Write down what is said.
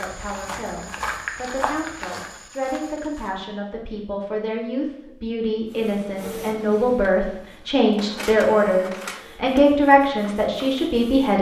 Palestine, but the council, dreading the compassion of the people for their youth, beauty, innocence, and noble birth, changed their orders, and gave directions that she should be beheaded